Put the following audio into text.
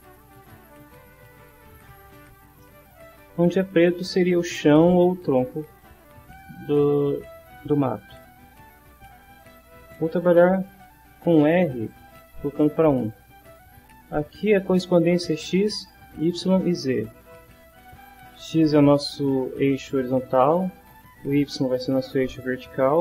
Onde é preto seria o chão ou o tronco do mato. Vou trabalhar com R, colocando para 1. Aqui é a correspondência X, Y e Z. X é o nosso eixo horizontal, o Y vai ser o nosso eixo vertical.